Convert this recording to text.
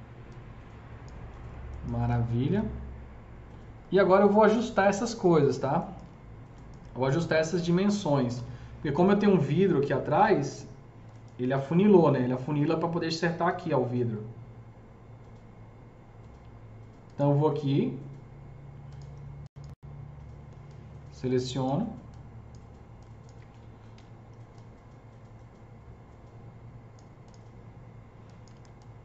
Maravilha. E agora eu vou ajustar essas coisas, tá? Eu vou ajustar essas dimensões. Porque como eu tenho um vidro aqui atrás, ele afunilou, né? Ele afunila para poder acertar aqui ao vidro. Então eu vou aqui, seleciono,